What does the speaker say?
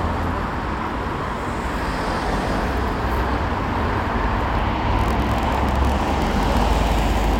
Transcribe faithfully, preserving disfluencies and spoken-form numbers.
(no speech)